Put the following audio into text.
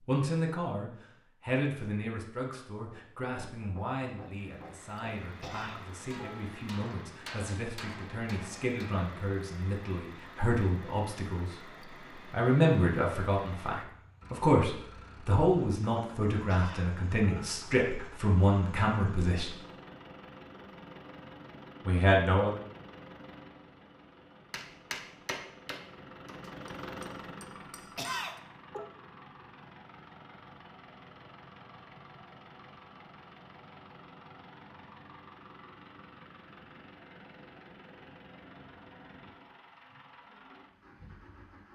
Once in the car, headed for the nearest drugstore, grasping wildly at the side or the back of the seat every few moments as the district attorney skidded round curves and literally hurdled obstacles. I remembered a forgotten fact. Of course, the hole was not photographed in a continuous strip from one camera position. We had no other.